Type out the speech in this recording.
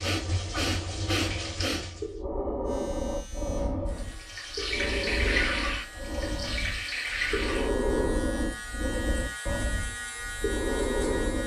(no speech)